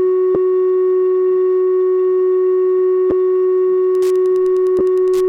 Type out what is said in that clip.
(no speech)